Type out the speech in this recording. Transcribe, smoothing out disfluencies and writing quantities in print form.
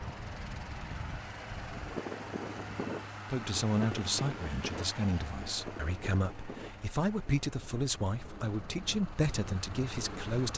Spoke to someone out of sight range of the scanning device. Harry came up. If I were Peter the Fuller's wife, I would teach him better than to give his clothes